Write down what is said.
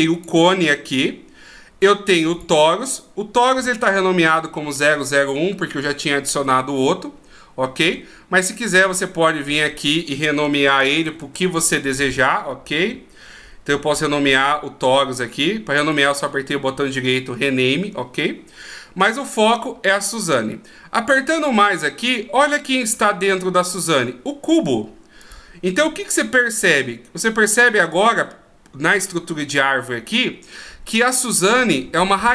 Tem o cone aqui. Eu tenho o Taurus. O Taurus ele está renomeado como 001, porque eu já tinha adicionado o outro, ok? Mas se quiser, você pode vir aqui e renomear ele para o que você desejar, ok? Então eu posso renomear o Taurus aqui. Para renomear, eu só apertei o botão direito Rename, ok? Mas o foco é a Suzane. Apertando mais aqui, olha quem está dentro da Suzane, o cubo. Então o que você percebe? Você percebe agora, na estrutura de árvore aqui, que a Suzane é uma raiz.